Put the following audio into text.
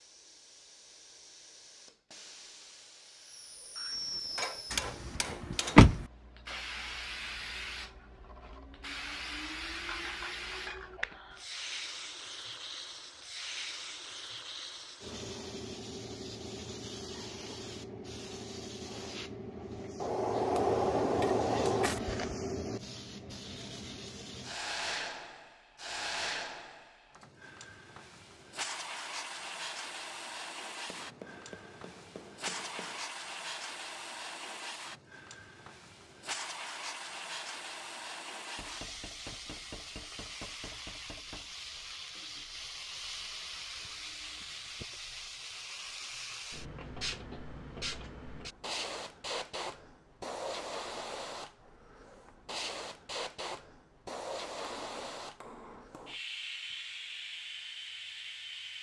(no speech)